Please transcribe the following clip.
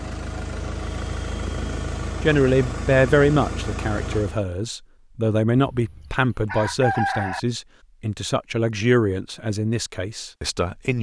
generally bear very much the character of hers, though they may not be pampered by circumstances into such a luxuriance as in this case.